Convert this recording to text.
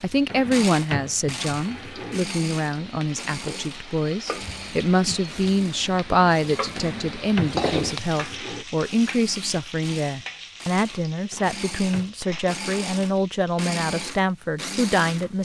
"I think everyone has," said John, looking around on his apple-cheeked boys. It must have been a sharp eye that detected any decrease of health or increase of suffering there. And at dinner sat between Sir Geoffrey and an old gentleman out of Stamford, who dined at Mr.